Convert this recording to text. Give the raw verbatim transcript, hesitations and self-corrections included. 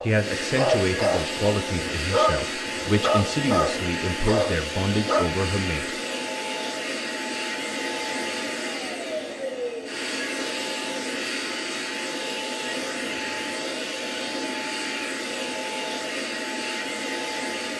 He has accentuated those qualities in himself which insidiously impose their bondage over her mate.